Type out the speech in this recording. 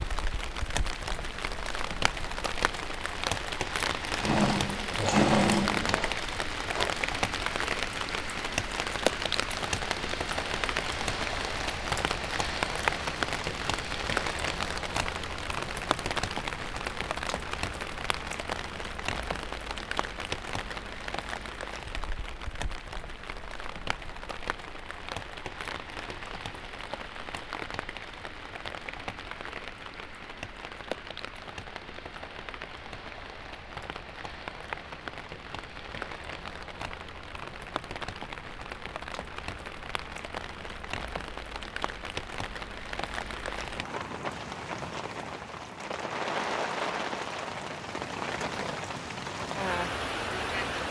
(no speech)